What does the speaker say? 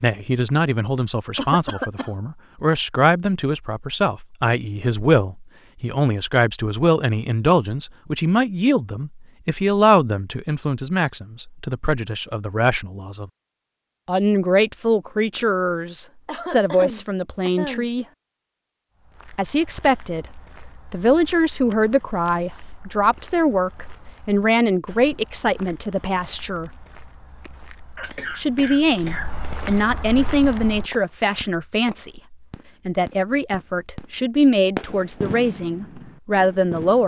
Nay, he does not even hold himself responsible for the former, or ascribe them to his proper self, i.e. his will. He only ascribes to his will any indulgence which he might yield them if he allowed them to influence his maxims, to the prejudice of the rational laws of ungrateful creatures, said a voice from the plane tree. As he expected, the villagers who heard the cry dropped their work and ran in great excitement to the pasture. Should be the aim, and not anything of the nature of fashion or fancy, and that every effort should be made towards the raising, rather than the lowering